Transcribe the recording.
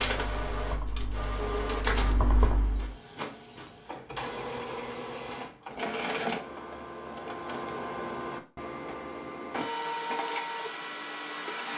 (no speech)